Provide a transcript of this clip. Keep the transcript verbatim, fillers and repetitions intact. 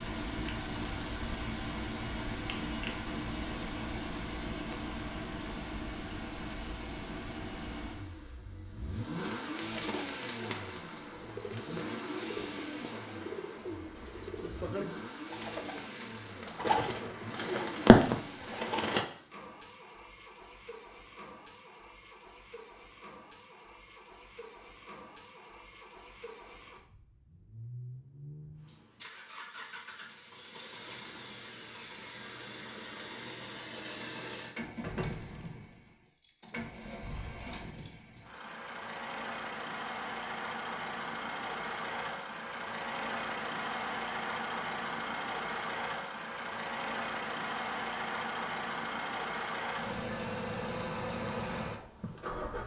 (no speech)